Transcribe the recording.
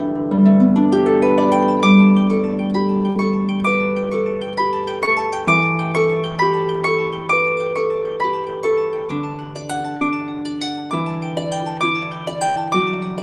(no speech)